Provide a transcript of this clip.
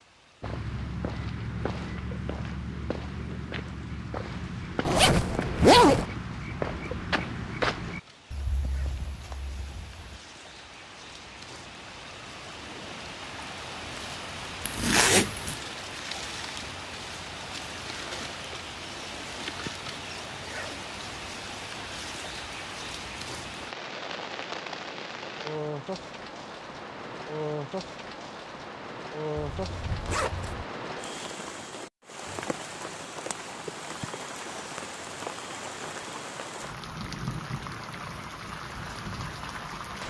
(no speech)